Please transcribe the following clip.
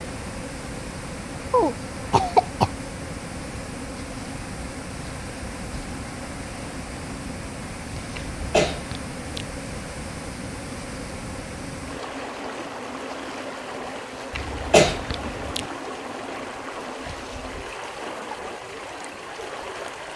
Oh.